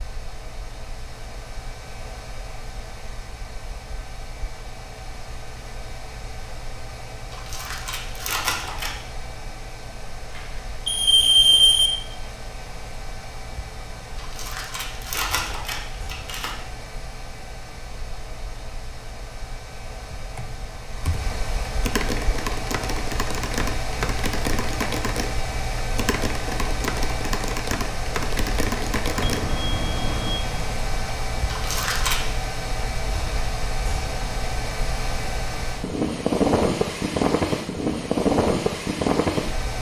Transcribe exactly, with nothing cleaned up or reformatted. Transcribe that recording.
(no speech)